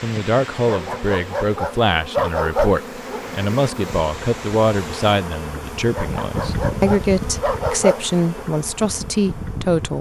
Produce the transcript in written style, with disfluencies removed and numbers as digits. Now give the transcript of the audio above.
From the dark hull of the brig broke a flash and a report, and a musket ball cut the water beside them where the chirping was. Aggregate, exception, monstrosity, total.